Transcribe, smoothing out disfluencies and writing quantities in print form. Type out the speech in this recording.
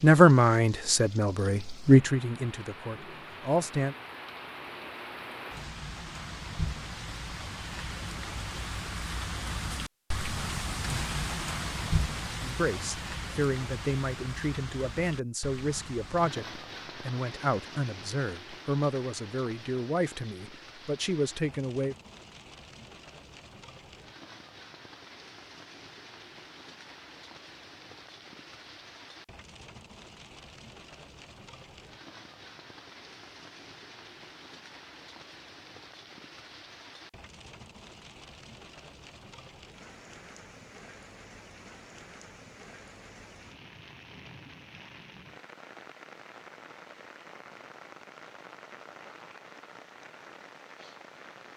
"Never mind," said Melbury, retreating into the court. "I'll stand." Grace, fearing that they might entreat him to abandon so risky a project, and went out unobserved. "Her mother was a very dear wife to me, but she was taken away."